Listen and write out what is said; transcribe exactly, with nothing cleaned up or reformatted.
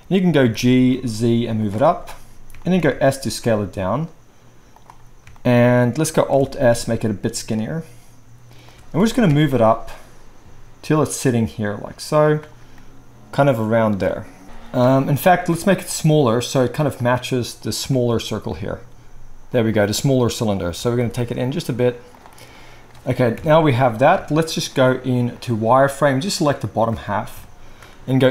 And you can go G, Z, and move it up. And then go S to scale it down. And let's go Alt S, make it a bit skinnier. And we're just going to move it up till it's sitting here like so, kind of around there. Um, in fact, let's make it smaller so it kind of matches the smaller circle here. There we go, the smaller cylinder. So we're going to take it in just a bit. Okay, now we have that. Let's just go into wireframe, just select the bottom half and go